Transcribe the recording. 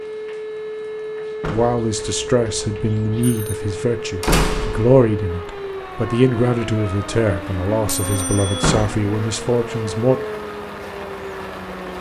While his distress had been the need of his virtue, he gloried in it, but the ingratitude of the Turk and the loss of his beloved Safie were misfortunes more